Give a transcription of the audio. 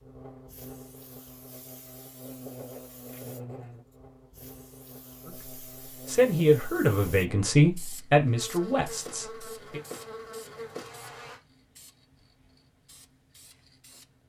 Said he had heard of a vacancy at Mr. West's.